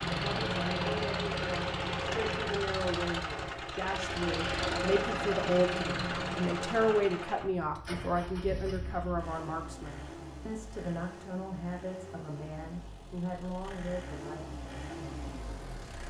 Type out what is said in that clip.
Dash through, make it through the whole thing, and they tear away to cut me off before I can get under cover of our marksman. To the nocturnal habits of a man who had long lived a life.